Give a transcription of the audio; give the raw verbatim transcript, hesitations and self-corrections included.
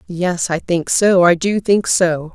Yes, I think so. I do think so.